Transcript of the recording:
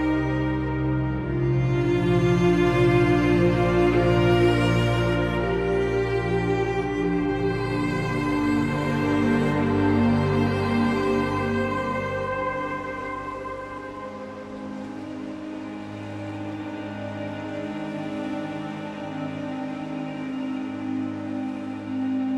(no speech)